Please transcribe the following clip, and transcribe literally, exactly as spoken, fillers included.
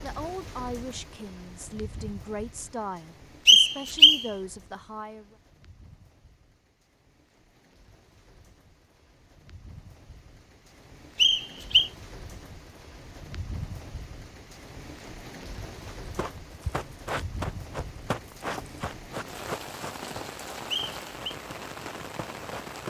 The old Irish kings lived in great style, especially those of the higher...